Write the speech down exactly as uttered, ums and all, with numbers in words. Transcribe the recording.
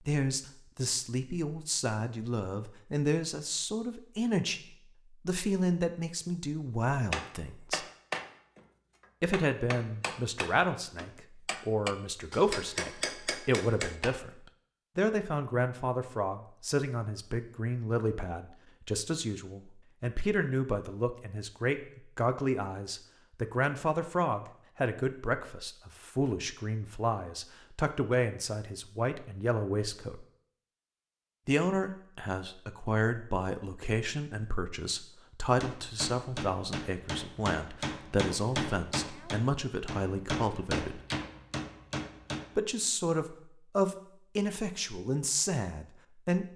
There's the sleepy old side you love, and there's a sort of energy, the feeling that makes me do wild things. If it had been Mister Rattlesnake or Mister Gophersnake, it would have been different. There they found Grandfather Frog sitting on his big green lily pad, just as usual, and Peter knew by the look in his great goggly eyes that Grandfather Frog had a good breakfast of foolish green flies tucked away inside his white and yellow waistcoat. The owner has acquired by location and purchase title to several thousand acres of land that is all fenced and much of it highly cultivated. But just sort of, of ineffectual and sad, and